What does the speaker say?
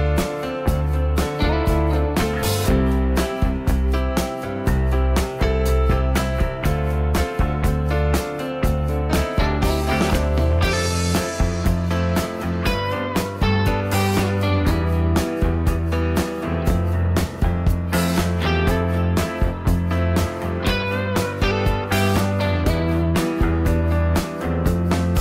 (no speech)